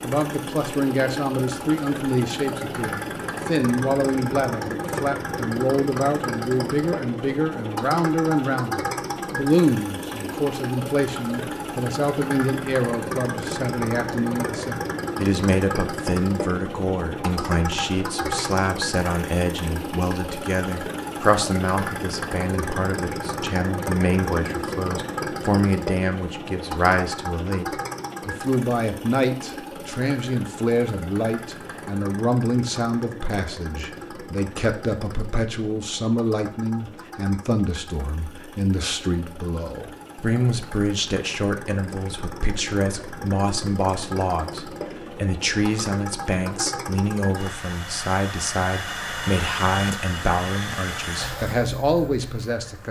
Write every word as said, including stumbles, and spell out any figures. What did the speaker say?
Above the clustering gasometers, three unfamiliar shapes appeared. Thin, wallowing bladders that flapped and rolled about and grew bigger and bigger and rounder and rounder. Balloons, in the course of inflation, for the South of England Aero Club's Saturday afternoon at the center. It is made up of thin, vertical or inclined sheets or slabs set on edge and welded together. Across the mouth of this abandoned part of its channel, the main glacier flows, forming a dam which gives rise to a lake. We flew by at night, transient flares of light and a rumbling sound of passage. They kept up a perpetual summer lightning and thunderstorm in the street below. Bream was bridged at short intervals with picturesque moss-embossed logs, and the trees on its banks, leaning over from side to side, made high and bowering arches. That has always possessed a